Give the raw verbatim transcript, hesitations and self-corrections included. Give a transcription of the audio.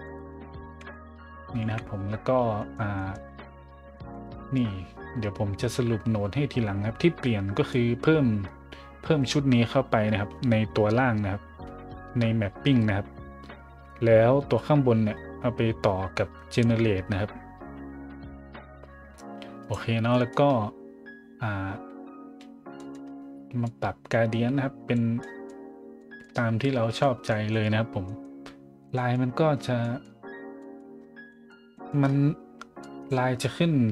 นี่นะครับผมแล้วก็อ่านี่เดี๋ยวผมจะสรุปโน้ตให้ทีหลังครับที่เปลี่ยนก็คือเพิ่มเพิ่มชุดนี้เข้าไปนะครับในตัวล่างนะครับใน mapping นะครับแล้วตัวข้างบนเนี่ยเอาไปต่อกับ generate นะครับโอเคเนาะแล้วก็อ่ามาปรับ gradient นะครับเป็นตามที่เราชอบใจเลยนะครับผมลายมันก็จะมันลายจะขึ้น